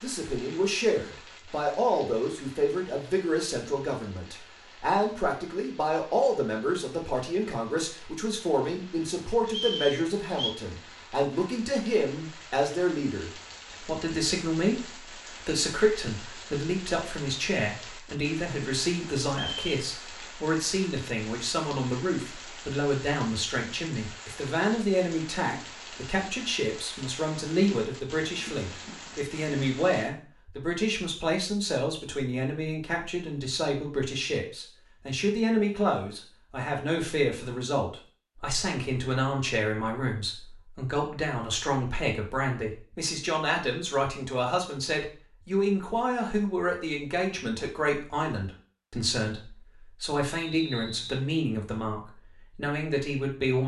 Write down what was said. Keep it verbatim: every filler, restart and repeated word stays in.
This opinion was shared by all those who favored a vigorous central government, and practically by all the members of the party in Congress which was forming in support of the measures of Hamilton, and looking to him as their leader. What did this signal mean? That Sir Crichton had leaped up from his chair and either had received the Zayat kiss, or had seen the thing which someone on the roof had lowered down the straight chimney. If the van of the enemy tacked, the captured ships must run to leeward of the British fleet. If the enemy wear, the British must place themselves between the enemy and captured and disabled British ships, and should the enemy close, I have no fear for the result. I sank into an armchair in my rooms and gulped down a strong peg of brandy. Missus John Adams, writing to her husband, said, "You inquire who were at the engagement at Grape Island," concerned, so I feigned ignorance of the meaning of the mark, knowing that he would be almost